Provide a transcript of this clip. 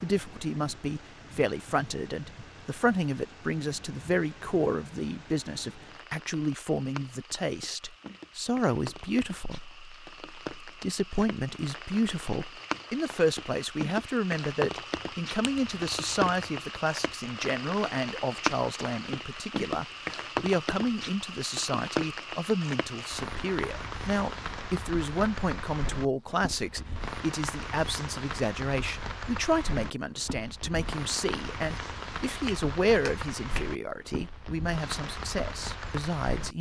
the difficulty must be fairly fronted, and the fronting of it brings us to the very core of the business of actually forming the taste. Sorrow is beautiful. Disappointment is beautiful. In the first place, we have to remember that in coming into the society of the classics in general, and of Charles Lamb in particular, we are coming into the society of a mental superior. Now, if there is one point common to all classics, it is the absence of exaggeration. We try to make him understand, to make him see, and if he is aware of his inferiority, we may have some success. Besides,